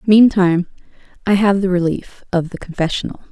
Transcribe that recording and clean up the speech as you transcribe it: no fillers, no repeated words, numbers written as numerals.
Meantime, I have the relief of the confessional.